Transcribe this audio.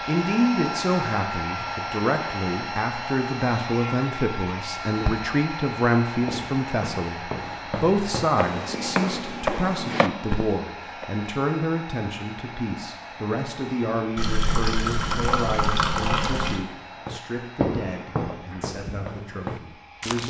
Indeed, it so happened that directly after the battle of Amphipolis and the retreat of Ramphius from Thessaly, both sides ceased to prosecute the war and turned their attention to peace. The rest of the army returned with Phaearus and Tissue, stripped the dead, and set up a trophy.